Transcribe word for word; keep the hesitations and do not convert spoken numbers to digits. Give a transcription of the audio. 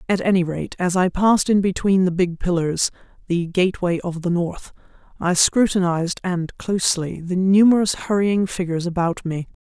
At any rate, as I passed in between the big pillars, the gateway of the north, I scrutinized, and closely, the numerous hurrying figures about me.